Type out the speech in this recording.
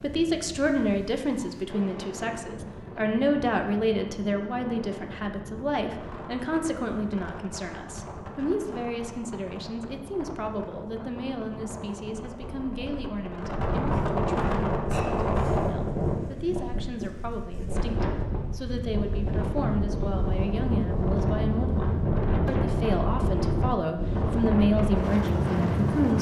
But these extraordinary differences between the two sexes are no doubt related to their widely different habits of life, and consequently do not concern us. From these various considerations, it seems probable that the male in this species has become gaily ornamented in order to attract the female. But these actions are probably instinctive, so that they would be performed as well by a young animal as by an old one. They fail often to follow from the males emerging from their cocoons